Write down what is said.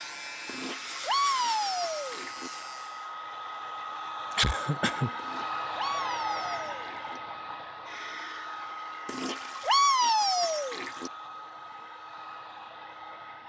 (no speech)